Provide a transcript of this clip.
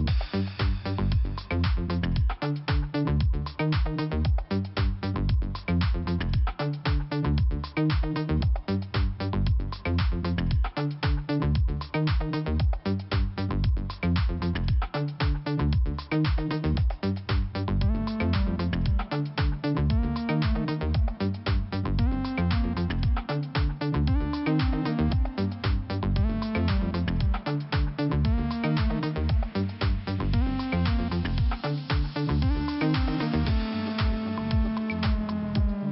(no speech)